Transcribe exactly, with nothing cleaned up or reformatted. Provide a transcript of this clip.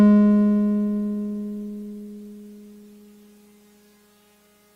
(no speech)